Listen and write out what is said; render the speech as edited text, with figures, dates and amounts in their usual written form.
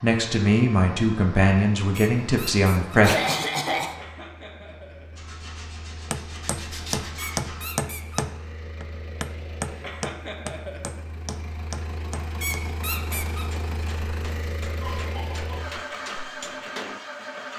Next to me, my two companions were getting tipsy on the presents.